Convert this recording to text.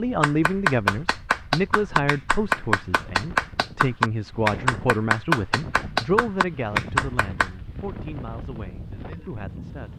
On leaving the governor's, Nicholas hired post horses and, taking his squadron quartermaster with him, drove at a gallop to the landing 14 miles away, through Haddon Stud.